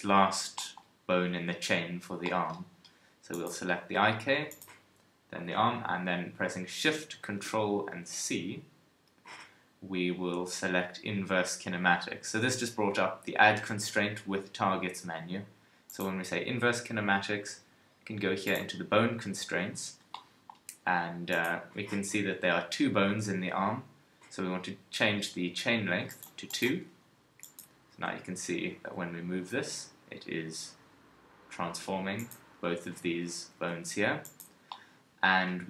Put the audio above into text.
last bone in the chain for the arm. So we'll select the IK, then the arm, and then pressing Shift, Control, and C, we will select Inverse Kinematics. So this just brought up the Add Constraint with Targets menu. So when we say Inverse Kinematics, we can go here into the Bone Constraints, and we can see that there are 2 bones in the arm. So we want to change the chain length to 2. So now you can see that when we move this, it is transforming both of these bones here. And